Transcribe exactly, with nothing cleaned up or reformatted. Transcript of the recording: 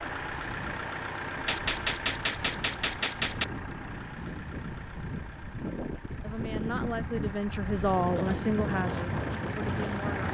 Of a man not likely to venture his all on a single hazard, or to be a martyr.